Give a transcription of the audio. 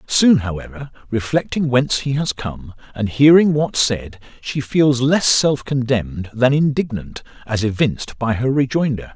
Soon, however, reflecting whence he has come, and hearing what's said, she feels less self-condemned than indignant, as evinced by her rejoinder.